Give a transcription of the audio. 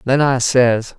Then I says,